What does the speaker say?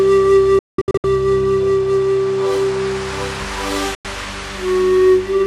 (no speech)